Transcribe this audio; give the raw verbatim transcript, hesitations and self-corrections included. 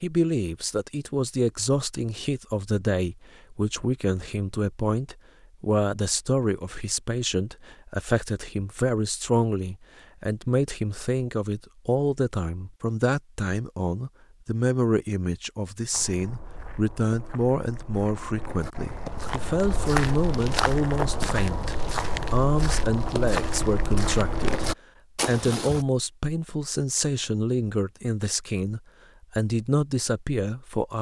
He believes that it was the exhausting heat of the day which weakened him to a point where the story of his patient affected him very strongly and made him think of it all the time. From that time on, the memory image of this scene returned more and more frequently. He felt for a moment almost faint. Arms and legs were contracted, and an almost painful sensation lingered in the skin and did not disappear for